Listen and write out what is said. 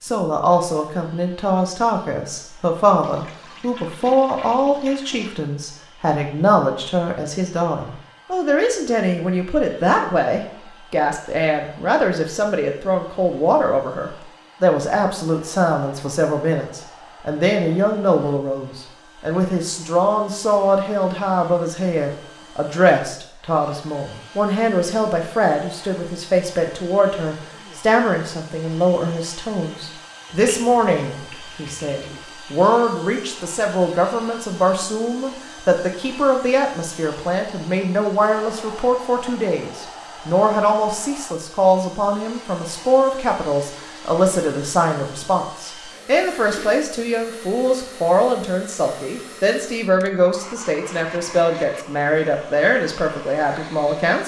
Sola also accompanied Tars Tarkas, her father, who before all his chieftains had acknowledged her as his daughter. "Oh, there isn't any when you put it that way," gasped Anne, rather as if somebody had thrown cold water over her. There was absolute silence for several minutes, and then a young noble arose, and with his drawn sword held high above his head, addressed Tardis Moore. One hand was held by Fred, who stood with his face bent toward her, stammering something in low, earnest tones. "This morning," he said, "word reached the several governments of Barsoom that the keeper of the atmosphere plant had made no wireless report for 2 days, nor had almost ceaseless calls upon him from a score of capitals elicited a sign of response. In the first place, 2 young fools quarrel and turn sulky. Then Steve Irving goes to the States and after a spell gets married up there and is perfectly happy from all accounts.